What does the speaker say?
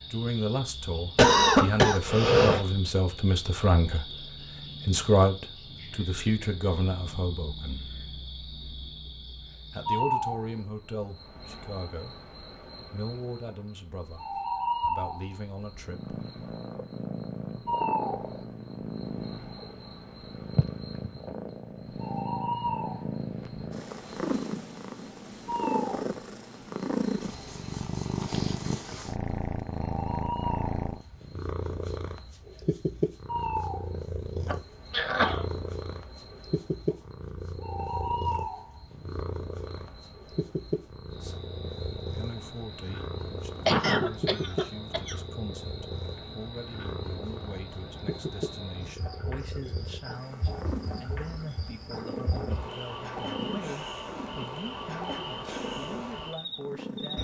During the last tour, he handed a photograph of himself to Mr. Franke, inscribed, "To the future Governor of Hoboken." At the Auditorium Hotel, Chicago, Millward Adams' brother, about leaving on a trip, voices and sounds, and then before the Hoboken Bell had away, the new black horse